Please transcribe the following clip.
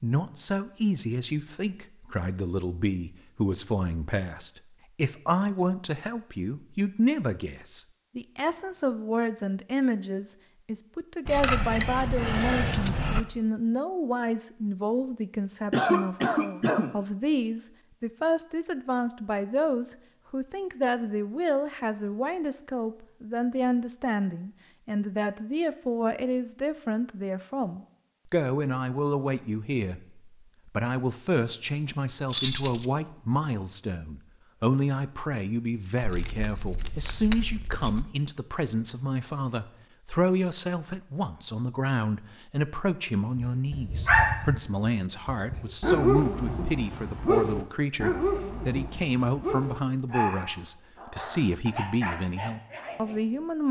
"Not so easy as you think," cried the little bee who was flying past. "If I weren't to help you, you'd never guess." The essence of words and images is put together by bodily motions which in no wise involve the conception of a whole. Of these, the first is advanced by those who think that the will has a wider scope than the understanding, and that therefore it is different therefrom. "Go, and I will await you here. But I will first change myself into a white milestone. Only I pray you be very careful. As soon as you come into the presence of my father, throw yourself at once on the ground and approach him on your knees." Prince Milan's heart was so moved with pity for the poor little creature that he came out from behind the bulrushes to see if he could be of any help. Of the human